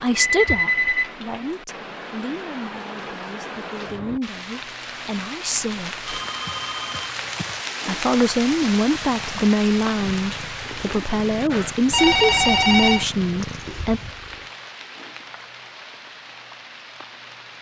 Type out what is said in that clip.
I stood up, went, leaned on my elbows before the window, and I saw it. I followed him and went back to the main lounge. The propeller was instantly set in motion, and